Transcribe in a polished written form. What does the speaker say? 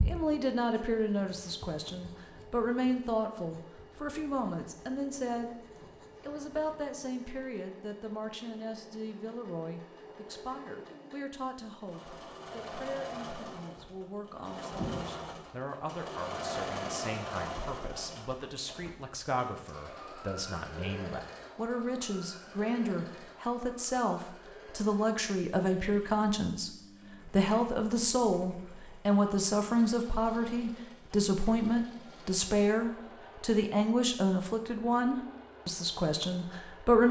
Emily did not appear to notice this question, but remained thoughtful for a few moments, and then said, "It was about that same period that the Marchioness de Villeroi expired. We are taught to hope that prayer and penitence will work our salvation." There are other arts serving the same high purpose, but the discreet lexicographer does not name them. What are riches, grandeur, health itself, to the luxury of a pure conscience, the health of the soul, and what the sufferings of poverty, disappointment, despair, to the anguish of an afflicted one? This question, but